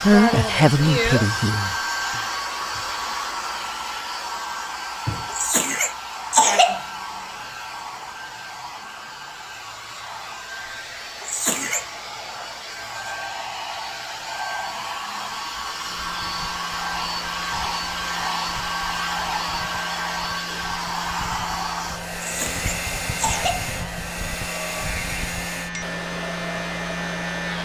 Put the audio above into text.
Her a heavenly pity here.